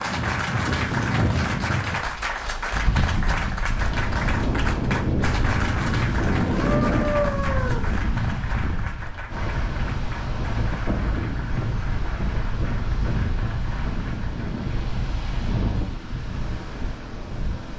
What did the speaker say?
(no speech)